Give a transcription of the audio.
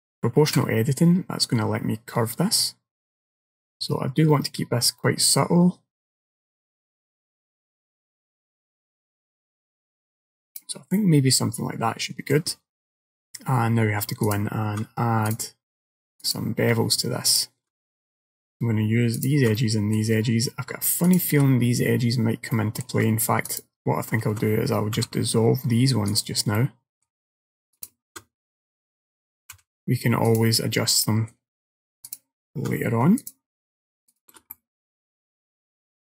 proportional editing, that's going to let me curve this. So I do want to keep this quite subtle. So I think maybe something like that should be good. And now we have to go in and add some bevels to this. I'm going to use these edges and these edges. I've got a funny feeling these edges might come into play. In fact, what I think I'll do is I'll just dissolve these ones just now. We can always adjust them later on.